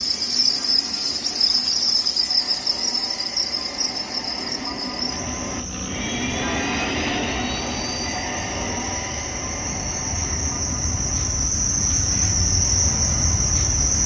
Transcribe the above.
(no speech)